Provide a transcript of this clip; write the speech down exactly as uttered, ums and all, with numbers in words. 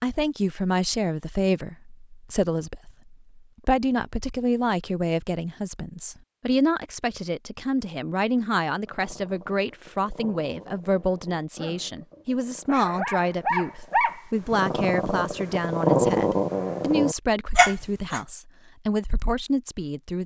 "I thank you for my share of the favor," said Elizabeth, "but I do not particularly like your way of getting husbands." But he had not expected it to come to him riding high on the crest of a great frothing wave of verbal denunciation. He was a small, dried-up youth, with black hair plastered down on his head. The news spread quickly through the house, and with proportionate speed through